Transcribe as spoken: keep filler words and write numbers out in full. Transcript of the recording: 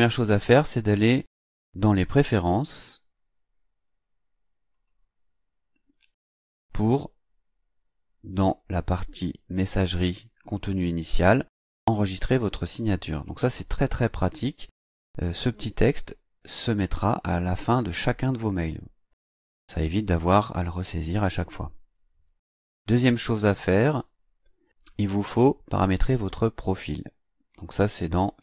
La première chose à faire, c'est d'aller dans les préférences pour, dans la partie messagerie contenu initial, enregistrer votre signature. Donc ça, c'est très très pratique. Euh, ce petit texte se mettra à la fin de chacun de vos mails. Ça évite d'avoir à le ressaisir à chaque fois. Deuxième chose à faire, il vous faut paramétrer votre profil. Donc ça, c'est dans